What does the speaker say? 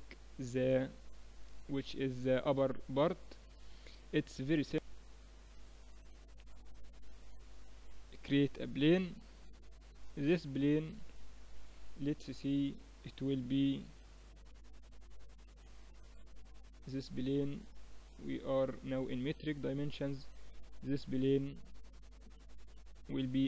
the upper part. It's very simple. Create a plane. This plane, let's see, it will be this plane. We are now in metric dimensions. This plane will be